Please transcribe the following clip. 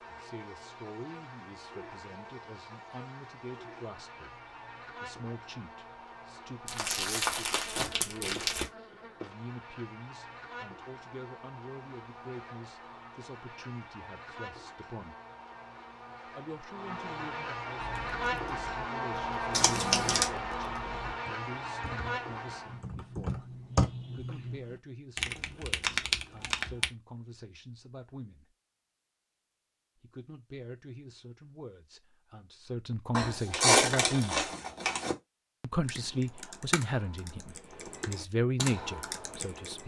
Serious story is represented as an unmitigated rascal, a small cheat, stupidly ferocious, morose, of mean appearance, and altogether unworthy of the greatness this opportunity had thrust upon. Alyosha went to live in the house of this relation he had never seen before. He couldn't bear to hear certain words and certain conversations about women. He could not bear to hear certain words and certain conversations about women. Unconsciously was inherent in him, in his very nature, so to speak.